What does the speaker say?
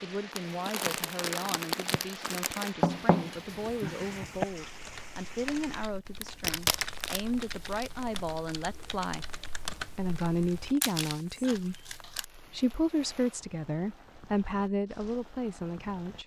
It would have been wiser to hurry on and give the beast no time to spring, but the boy was overbold, and fitting an arrow to the string, aimed at the bright eyeball and let fly. And I've got a new tea gown on, too. She pulled her skirts together and patted a little place on the couch.